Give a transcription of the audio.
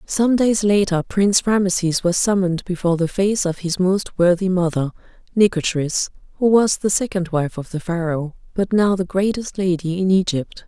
Some days later, Prince Ramesses was summoned before the face of his most worthy mother, Nikotris, who was the second wife of the pharaoh, but now the greatest lady in Egypt.